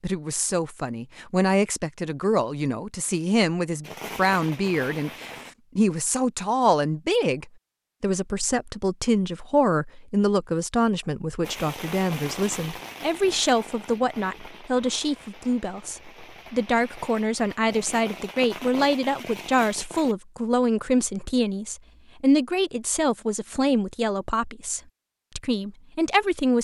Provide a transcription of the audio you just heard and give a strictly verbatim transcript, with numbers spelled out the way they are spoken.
But it was so funny when I expected a girl, you know, to see him with his brown beard, and he was so tall and big. There was a perceptible tinge of horror in the look of astonishment with which Doctor Danvers listened. Every shelf of the whatnot held a sheaf of bluebells. The dark corners on either side of the grate were lighted up with jars full of glowing crimson peonies, and the grate itself was aflame with yellow poppies. Cream, and everything was